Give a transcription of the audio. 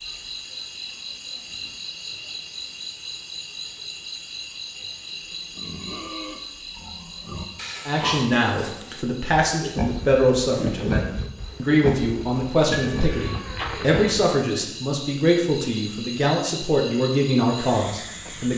Action now for the passage of the federal suffrage amendment. I agree with you on the question of picketing. Every suffragist must be grateful to you for the gallant support you are giving our cause, and the